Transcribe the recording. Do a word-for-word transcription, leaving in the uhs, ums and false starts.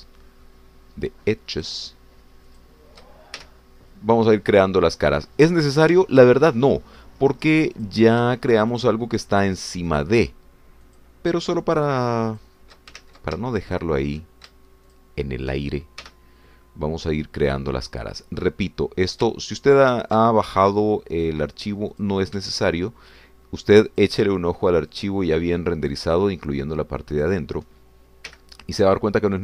de edges. Vamos a ir creando las caras. ¿Es necesario? La verdad no, porque ya creamos algo que está encima de. Pero solo para, para no dejarlo ahí en el aire, vamos a ir creando las caras. Repito, esto, si usted ha, ha bajado el archivo, no es necesario. Usted échele un ojo al archivo ya bien renderizado, incluyendo la parte de adentro, y se va a dar cuenta que no es